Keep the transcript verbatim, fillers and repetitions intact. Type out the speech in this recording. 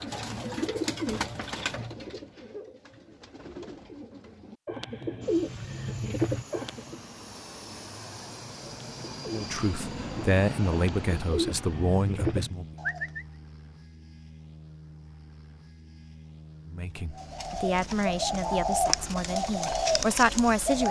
Truth. There in the labor ghettos is the roaring, abysmal making. The admiration of the other sex more than he, or sought more assiduously.